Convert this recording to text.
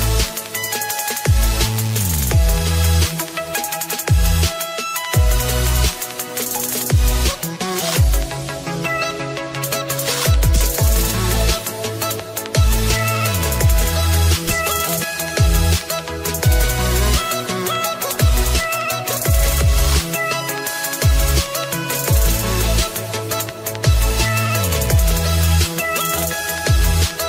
(no speech)